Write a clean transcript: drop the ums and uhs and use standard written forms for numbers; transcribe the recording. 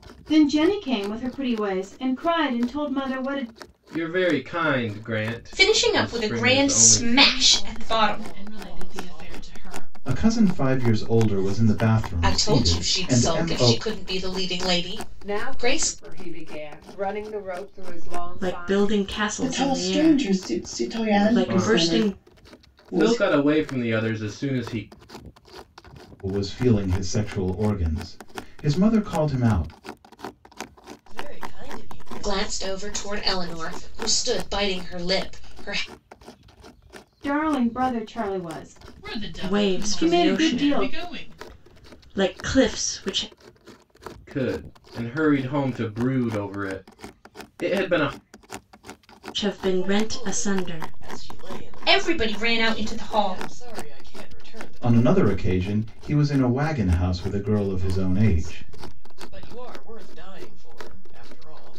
Then Jenny came with her pretty ways, and cried and told Mother what had... You're very kind, Grant. Finishing up with a grand smash at the bottom. A cousin 5 years older was in the bathroom. I told you she'd sulk if she couldn't be the leading lady. Now, Grace, he began, running the rope through his long like building castles in the air. Like bursting. Phil got away from the others as soon as he was feeling his sexual organs. His mother called him out. Very kind of you. Glanced over toward Eleanor, who stood biting her lip. Her darling brother Charlie was. Waves from the ocean, like cliffs which could, and hurried home to brood over it. It had been which have been rent asunder. Everybody ran out into the hall. On another occasion, he was in a wagon house with a girl of his own age. But you are worth dying for, after all.